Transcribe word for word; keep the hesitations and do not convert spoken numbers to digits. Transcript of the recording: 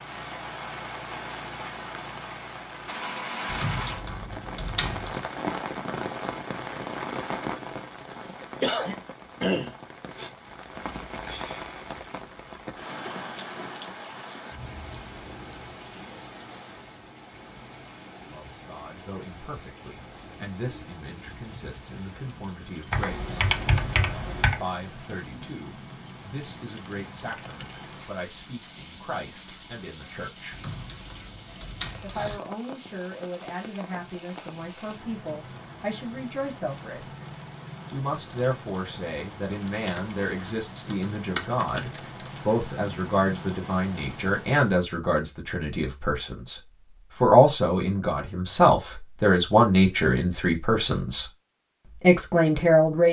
Voting perfectly, and this image consists in the conformity of grace. five thirty-two. This is a great sacrament, but I speak in Christ and in the church. If I were only sure it would add to the happiness of my poor people, I should rejoice over it. We must therefore say that in man there exists the image of God, both as regards the divine nature and as regards the Trinity of persons. For also in God himself there is one nature in three persons, exclaimed Harold Ray.